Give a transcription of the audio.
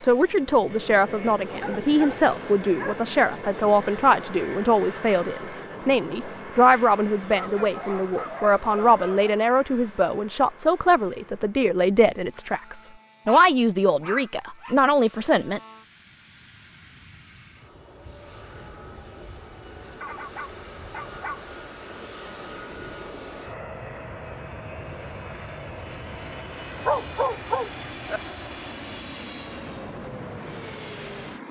Sir Richard told the Sheriff of Nottingham that he himself would do what the Sheriff had so often tried to do and always failed in, namely, drive Robin Hood's band away from the wood, whereupon Robin laid an arrow to his bow and shot so cleverly that the deer lay dead in its tracks. Now I use the old Eureka, not only for sentiment.